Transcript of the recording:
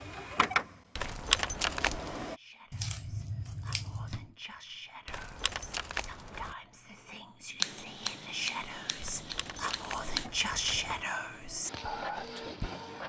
Shadows are more than just shadows. Sometimes the things you see in the shadows are more than just shadows.